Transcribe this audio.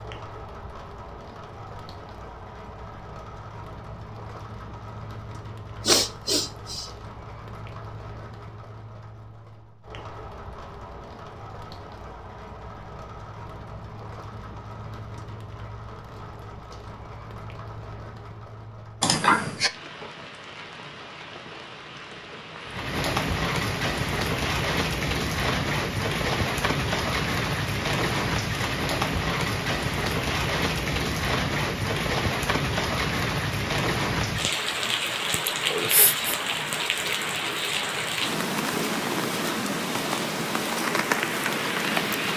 (no speech)